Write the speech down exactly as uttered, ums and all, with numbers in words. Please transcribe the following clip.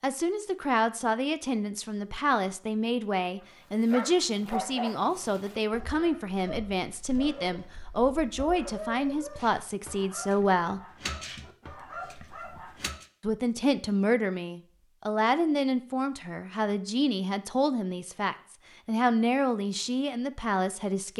As soon as the crowd saw the attendants from the palace, they made way, and the magician, perceiving also that they were coming for him, advanced to meet them, overjoyed to find his plot succeed so well, with intent to murder me. Aladdin then informed her how the genie had told him these facts, and how narrowly she and the palace had escaped